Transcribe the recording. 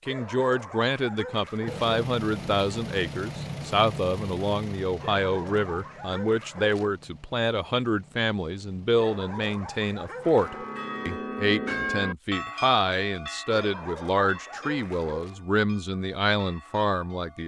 King George granted the company 500,000 acres south of and along the Ohio River, on which they were to plant 100 families and build and maintain a fort, 8 to 10 feet high and studded with large tree willows, rims in the island farm like the